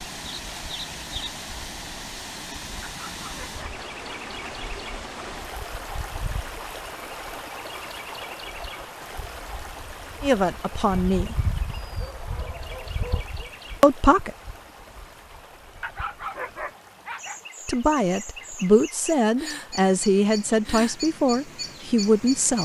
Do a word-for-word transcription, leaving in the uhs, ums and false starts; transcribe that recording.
Event upon me. Coat pocket. To buy it, Boots said, as he had said twice before, he wouldn't sell